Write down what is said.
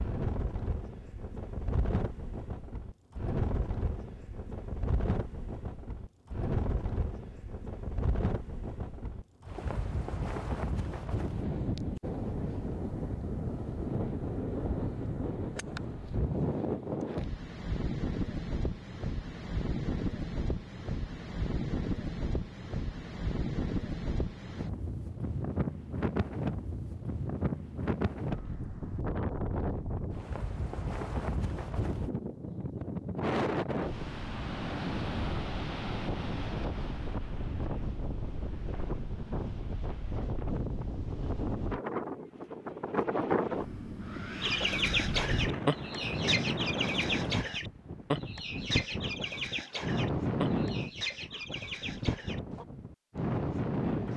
(no speech)